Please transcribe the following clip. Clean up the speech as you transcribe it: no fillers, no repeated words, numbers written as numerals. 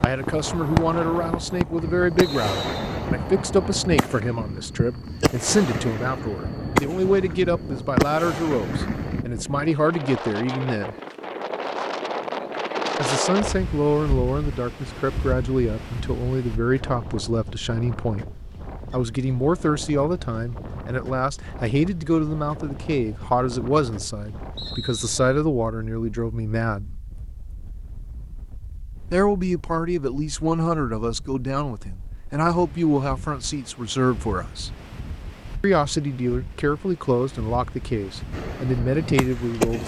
I had a customer who wanted a rattlesnake with a very big rattle, and I fixed up a snake for him on this trip and sent it to him afterward. The only way to get up is by ladders or ropes, and it's mighty hard to get there even then. As the sun sank lower and lower and the darkness crept gradually up until only the very top was left a shining point, I was getting more thirsty all the time, and at last I hated to go to the mouth of the cave, hot as it was inside, because the sight of the water nearly drove me mad. There will be a party of at least 100 of us go down with him, and I hope you will have front seats reserved for us. The curiosity dealer carefully closed and locked the caves, and then meditatively rolled